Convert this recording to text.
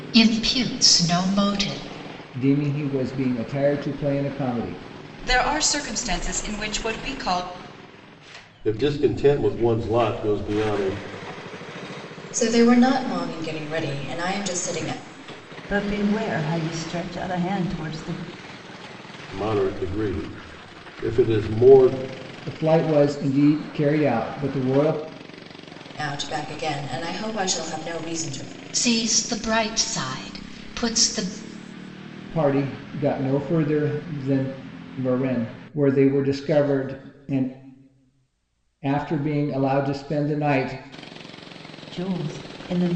imputes no motive. Deeming he was being attired to play in a comedy. There are circumstances in which what we call... If discontent with one's lot goes beyond it. So they were not long in getting ready, and I am just sitting up. But beware how you stretch out a hand towards the... moderate degree. If it is more... The flight was indeed carried out, but the royal... out back again, and I hope I shall have no reason to... sees the bright side, puts the... party got no further than Varennes, where they were discovered, and after being allowed to spend the night... Jules, in the